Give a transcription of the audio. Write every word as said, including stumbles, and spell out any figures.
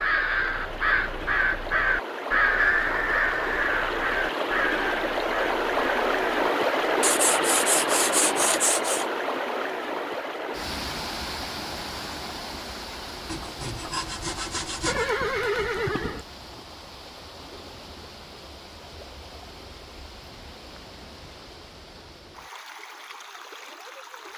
(no speech)